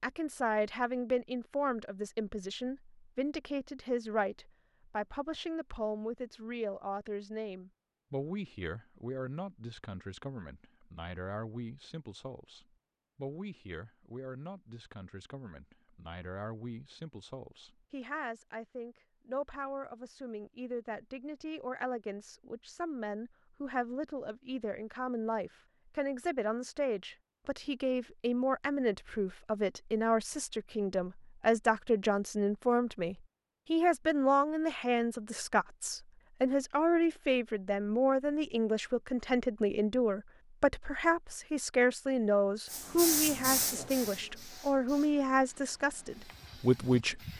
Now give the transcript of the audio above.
Akenside, having been informed of this imposition, vindicated his right by publishing the poem with its real author's name. But we are not this country's government, neither are we simple souls. He has, I think, no power of assuming either that dignity or elegance which some men, who have little of either in common life, can exhibit on the stage. But he gave a more eminent proof of it in our sister kingdom, as Dr. Johnson informed me. He has been long in the hands of the Scots, and has already favoured them more than the English will contentedly endure. But perhaps he scarcely knows whom he has distinguished, or whom he has disgusted. With which